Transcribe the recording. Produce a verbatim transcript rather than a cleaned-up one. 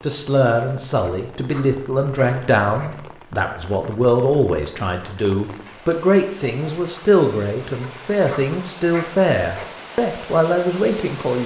to slur and sully, to belittle and drag down. That was what the world always tried to do. But great things were still great, and fair things still fair. While I was waiting for you.